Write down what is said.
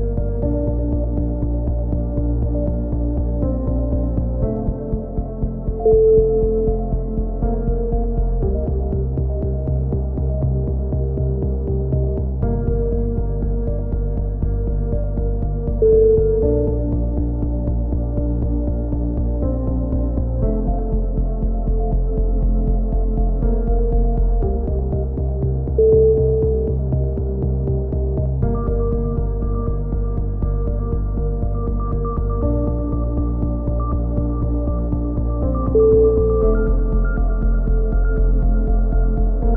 (no speech)